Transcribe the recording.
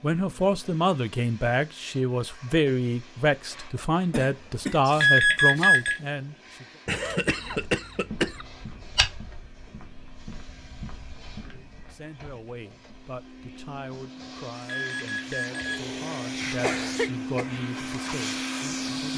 When her foster mother came back, she was very vexed to find that the star had blown out, and she sent her away. But the child cried and begged so hard that she got me to stay.